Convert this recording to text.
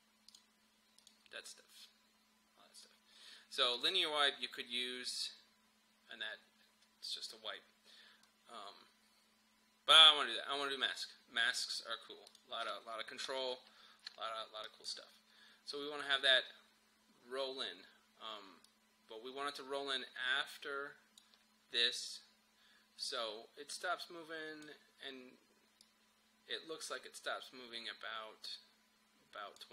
That stuff. All that stuff. So linear wipe you could use, and it's just a wipe. But I don't want to do that. I want to do masks. Masks are cool. A lot of control, a lot of cool stuff. So we want to have that roll in. But we want it to roll in after this, so it stops moving, and it looks like it stops moving about